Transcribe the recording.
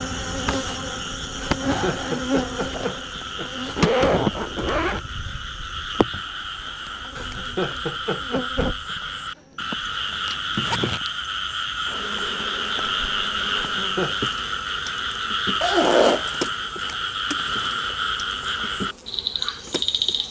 (no speech)